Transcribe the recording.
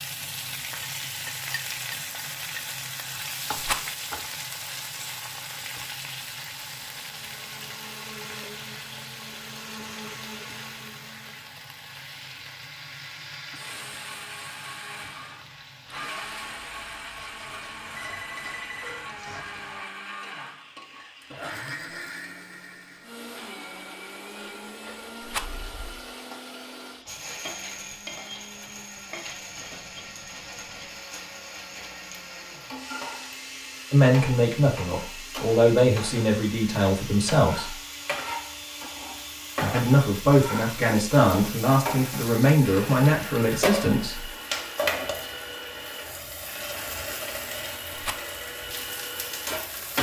The men can make nothing of, although they have seen every detail for themselves. I've had enough of both in Afghanistan to last me for the remainder of my natural existence.